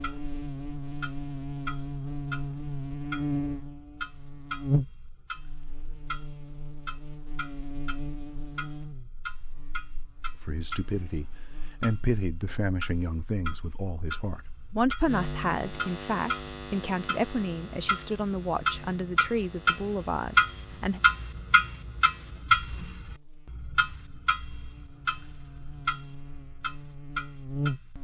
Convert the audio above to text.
for his stupidity, and pitied the famishing young things with all his heart. Montparnasse had, in fact, encountered Éponine as she stood on the watch under the trees of the boulevard, and